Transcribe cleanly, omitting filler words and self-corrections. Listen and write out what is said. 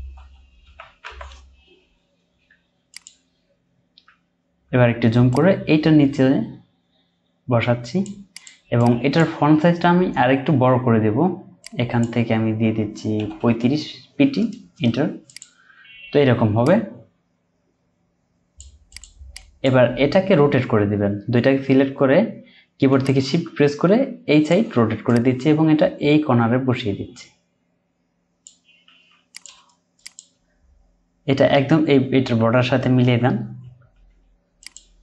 এবার একটু জুম করে এইটার নিচে বসাচ্ছি এবং এটার ফন্ট সাইজটা আমি আরেকটু বড় করে দেব। এখান থেকে আমি দিয়ে দিচ্ছি 35 পিটি, এন্টার। তো এরকম হবে। এবার এটাকে রোটেট করে দিবেন, দুইটাকে সিলেক্ট করে কিবোর্ড থেকে শিফট প্রেস করে এই সাইড রোটেট করে দিচ্ছি এবং এটা এই কর্নারে বসিয়ে দিচ্ছি। এটা একদম এইটার বর্ডার সাথে মিলিয়ে দেন।